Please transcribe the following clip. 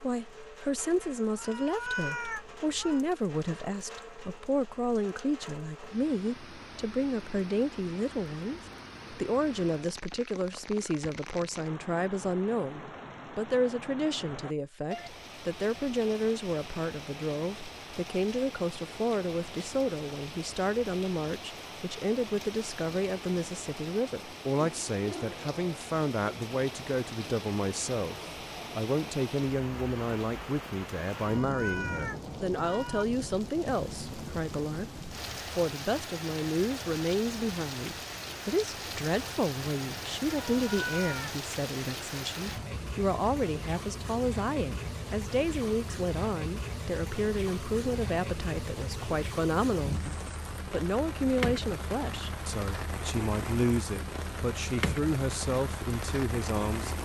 Why, her senses must have left her, or she never would have asked a poor crawling creature like me to bring up her dainty little ones. The origin of this particular species of the porcine tribe is unknown, but there is a tradition to the effect that their progenitors were a part of the drove that came to the coast of Florida with De Soto when he started on the march, which ended with the discovery of the Mississippi River. All I'd say is that having found out the way to go to the devil myself, I won't take any young woman I like with me there by marrying her. Then I'll tell you something else, cried the lark, for the best of my news remains behind. It is dreadful the way you shoot up into the air, he said in vexation. You are already half as tall as I am. As days and weeks went on, there appeared an improvement of appetite that was quite phenomenal, but no accumulation of flesh. So she might lose it, but she threw herself into his arms